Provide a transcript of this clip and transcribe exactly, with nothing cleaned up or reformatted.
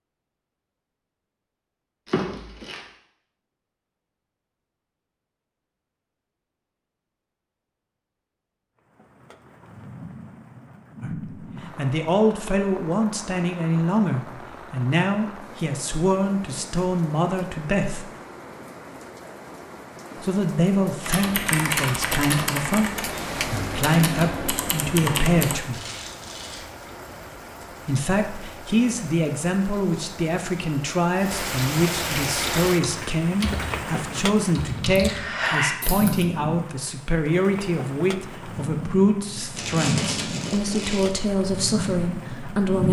And the old fellow won't stand it any longer, and now he has sworn to stone Mother to death. So the devil thanked him for his kind offer and climbed up into a pear tree. In fact, he is the example which the African tribes from which these stories came have chosen to take as pointing out the superiority of wit over brute strength. Mostly told tales of suffering and longing.